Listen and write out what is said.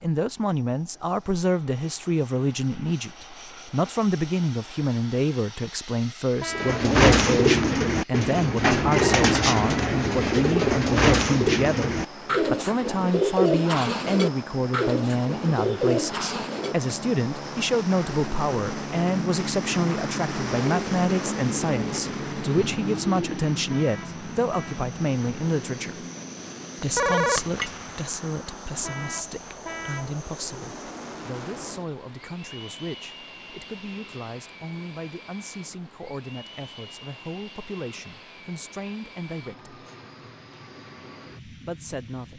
In those monuments are preserved the history of religion in Egypt, not from the beginning of human endeavor to explain first what the world is, and then what we ourselves are, and what we and the world mean together, but from a time far beyond any recorded by man in other places. As a student, he showed notable power, and was exceptionally attracted by mathematics and science, to which he gives much attention yet, though occupied mainly in literature. Disconsolate, desolate, pessimistic, and impossible. Though this soil of the country was rich, it could be utilized only by the unceasing coordinate efforts of a whole population, constrained and directed. But said nothing.